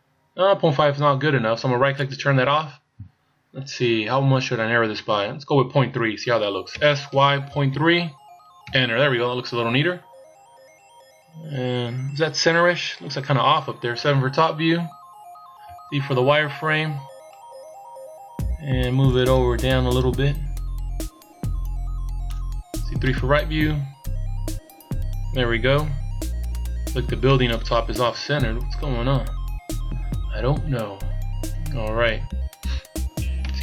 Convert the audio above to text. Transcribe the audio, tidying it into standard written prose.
0.5 is not good enough, so I'm going to right click to turn that off. Let's see, how much should I narrow this by? Let's go with 0.3, see how that looks. SY 0.3, enter, there we go, that looks a little neater. And is that center-ish? Looks like kind of off up there. 7 for top view. C for the wireframe. And move it over down a little bit. C3 for right view. There we go. Look, the building up top is off-centered. What's going on? I don't know. Alright.